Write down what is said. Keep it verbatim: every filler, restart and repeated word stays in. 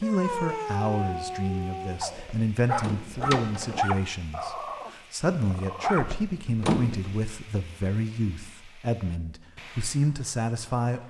He lay for hours dreaming of this and inventing thrilling situations. Suddenly, at church, he became acquainted with the very youth, Edmund, who seemed to satisfy